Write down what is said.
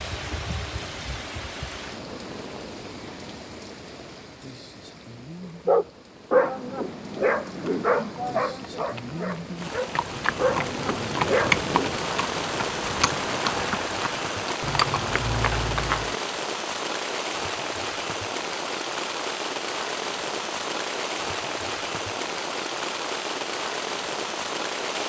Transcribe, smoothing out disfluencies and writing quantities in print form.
(no speech)